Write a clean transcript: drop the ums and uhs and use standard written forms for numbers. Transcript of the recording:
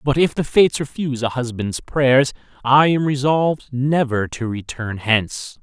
But if the fates refuse a husband's prayers, I am resolved never to return hence.